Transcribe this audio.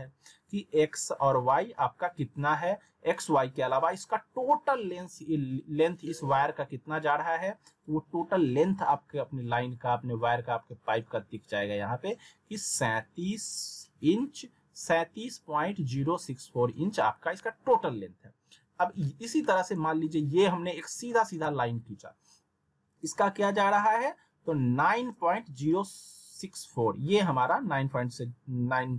कि x और y आपका कितना है, x y के अलावा इसका टोटल लेंथ इस वायर का कितना जा रहा है, वो टोटल लेंथ आपके अपनी लाइन का, अपने वायर का, आपके पाइप का दिख जाएगा यहाँ पे कि 37 इंच 37.064 इंच आपका इसका टोटल लेंथ है। अब इसी तरह से मान लीजिए ये हमने एक सीधा सीधा लाइन खींचा, इसका क्या जा रहा है तो 9.064, ये हमारा 9